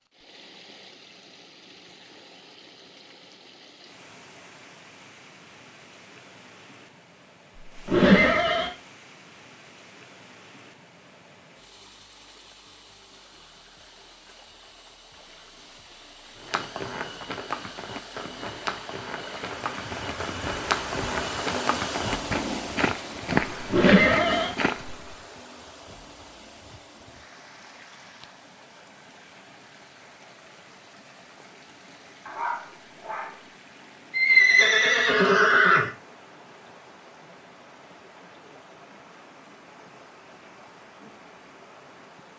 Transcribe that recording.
(no speech)